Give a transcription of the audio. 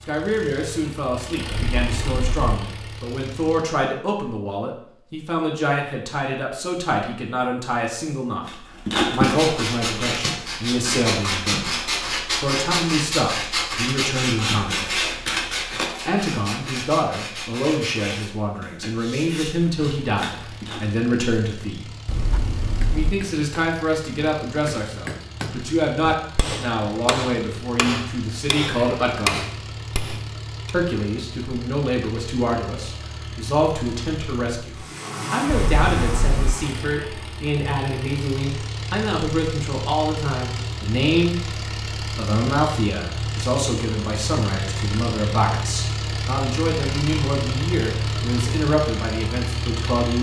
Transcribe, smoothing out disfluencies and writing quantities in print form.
Skrymir soon fell asleep and began to snore strongly, but when Thor tried to open the wallet, he found the giant had tied it up so tight he could not untie a single knot. My bulk was my progression, and he assailed me again. For a time we stopped, and he returned in time. Antigone, his daughter, alone shared his wanderings, and remained with him till he died, and then returned to Thebe. Methinks it is time for us to get up and dress ourselves, but you have not now a long way before you to the city called Utgard. Hercules, to whom no labor was too arduous, resolved to attempt her rescue. "I've no doubt of it," said Miss Seifert, and added lazily, "I know her birth control all the time." The name of Amalthea was also given by some writers to the mother of Bacchus. Not enjoyed their union more than a year, and was interrupted by the events which Claudius